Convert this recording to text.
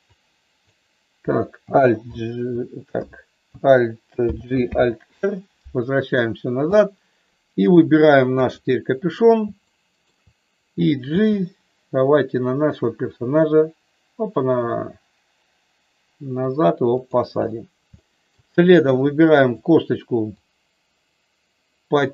Так, Alt-G, Alt-R. Возвращаемся назад. И выбираем наш теперь капюшон. И G. Давайте на нашего персонажа. Опа-на. Назад его посадим. Следом выбираем косточку